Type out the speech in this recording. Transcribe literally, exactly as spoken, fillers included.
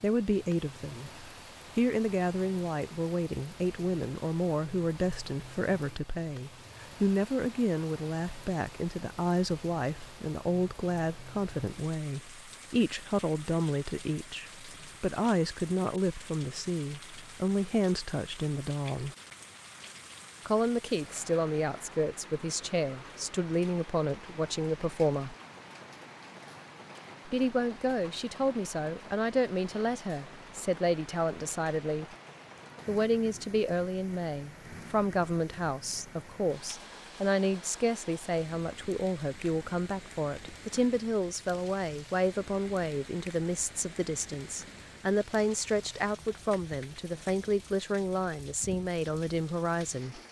There would be eight of them. Here in the gathering light were waiting eight women or more who were destined forever to pay, who never again would laugh back into the eyes of life in the old glad, confident way. Each huddled dumbly to each, but eyes could not lift from the sea, only hands touched in the dawn. Colin McKeith, still on the outskirts with his chair, stood leaning upon it, watching the performer. "Biddy won't go, she told me so, and I don't mean to let her," said Lady Talent decidedly. "The wedding is to be early in May, from Government House, of course, and I need scarcely say how much we all hope you will come back for it." The timbered hills fell away, wave upon wave, into the mists of the distance, and the plain stretched outward from them to the faintly glittering line the sea made on the dim horizon.